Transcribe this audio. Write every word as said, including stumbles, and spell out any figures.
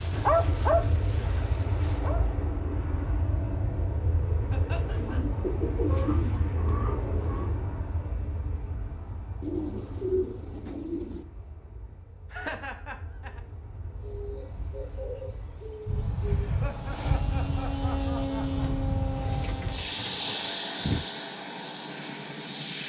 (no speech)